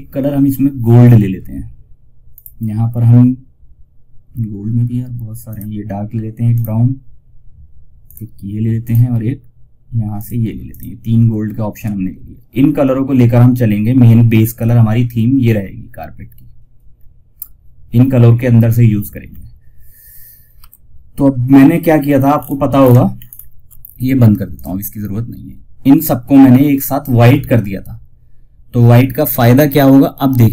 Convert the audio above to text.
Colour हम इसमें gold ले लेते हैं। यहाँ पर हम गोल्ड में भी यार बहुत सारे हैं, ये डार्क ले लेते हैं, एक ब्राउन, एक ये ले लेते हैं और एक यहाँ से ये ले लेते हैं। 3 गोल्ड का ऑप्शन हमने ले लिया। इन कलरों को लेकर हम चलेंगे। मेन बेस कलर हमारी थीम ये रहेगी कारपेट की, इन कलर के अंदर से यूज करेंगे। तो अब मैंने क्या किया था आपको पता होगा, ये बंद कर देता हूँ, इसकी जरूरत नहीं है। इन सबको मैंने एक साथ व्हाइट कर दिया था। तो व्हाइट का फायदा क्या होगा अब देखिए।